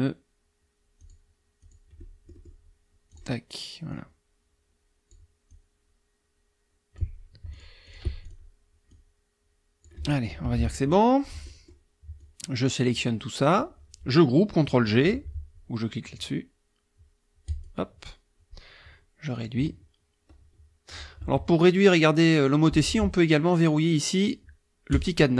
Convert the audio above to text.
Tac, voilà. Allez, on va dire que c'est bon. Je sélectionne tout ça. Je groupe, CTRL-G, ou je clique là-dessus. Hop. Je réduis. Alors pour réduire, regardez l'homothétie, on peut également verrouiller ici le petit cadenas.